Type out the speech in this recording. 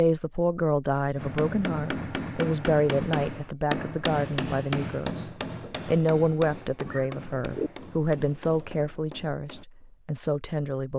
The poor girl died of a broken heart, and was buried at night at the back of the garden by the negroes, and no one wept at the grave of her who had been so carefully cherished and so tenderly beloved.